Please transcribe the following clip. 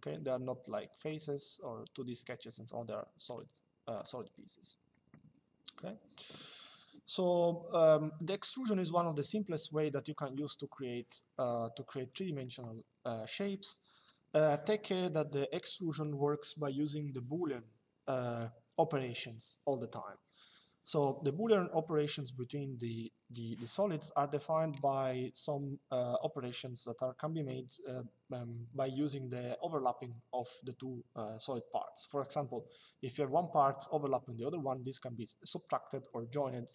Okay, they are not like faces or 2D sketches and so on. They are solid pieces. Okay, so the extrusion is one of the simplest way that you can use to create 3-dimensional shapes. Take care that the extrusion works by using the Boolean operations all the time. So the Boolean operations between the solids are defined by some operations that can be made by using the overlapping of the two solid parts. For example, if you have one part overlapping the other one, this can be subtracted or joined